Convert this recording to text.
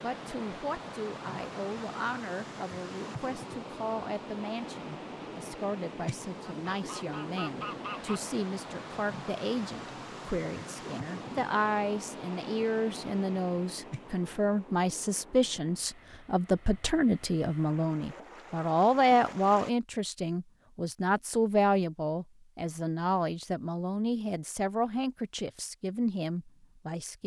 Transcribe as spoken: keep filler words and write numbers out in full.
But to what do I owe the honor of a request to call at the mansion, escorted by such a nice young man, to see Mister Clark the agent? Queried Skinner. The eyes and the ears and the nose confirmed my suspicions of the paternity of Maloney. But all that, while interesting, was not so valuable as the knowledge that Maloney had several handkerchiefs given him by Skinner.